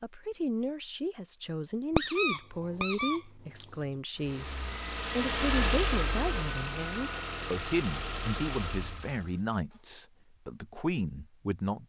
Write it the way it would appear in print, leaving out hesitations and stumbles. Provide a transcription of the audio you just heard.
"A pretty nurse she has chosen, indeed, poor lady!" exclaimed she. "And a pretty business I have in hand." For him, and he wanted his fairy lights, but the Queen would not